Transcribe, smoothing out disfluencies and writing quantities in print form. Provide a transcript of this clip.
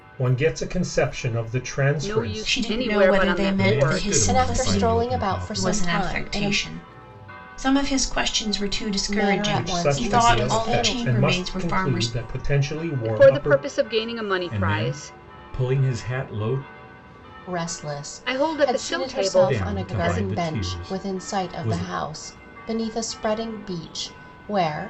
one gets a conception of the transference. She didn't know whether they meant his simplicity. And after strolling about for some time, affectation. Some of his questions were too discouraging. He thought all the chambermaids were farmers. That potentially for the purpose of gaining a money prize. Pulling his hat low. Restless. I hold at the still table on a garden bench within sight of the house, beneath a spreading beech, where,